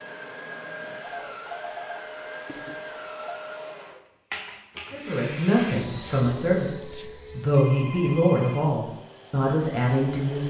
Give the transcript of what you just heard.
Differeth nothing from a servant, though he be Lord of all. God was adding to his